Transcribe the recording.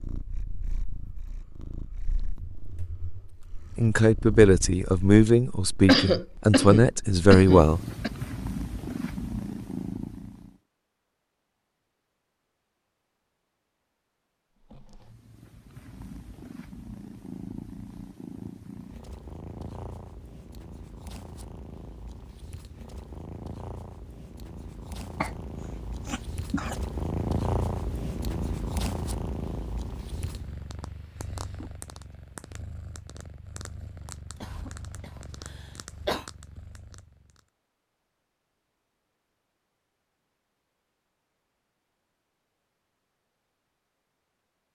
incapability of moving or speaking. Antoinette is very well.